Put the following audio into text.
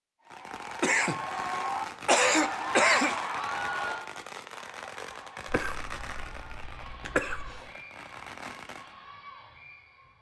(no speech)